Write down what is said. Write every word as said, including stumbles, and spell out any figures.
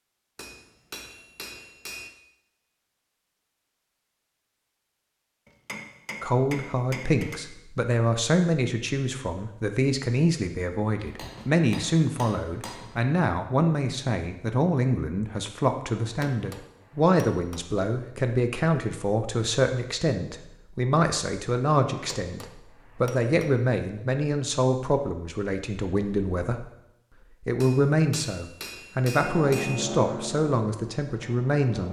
Cold, hard pinks, but there are so many to choose from that these can easily be avoided. Many soon followed, and now one may say that all England has flocked to the standard. Why the winds blow can be accounted for to a certain extent, we might say to a large extent, but there yet remain many unsolved problems relating to wind and weather. It will remain so, and evaporation stops so long as the temperature remains on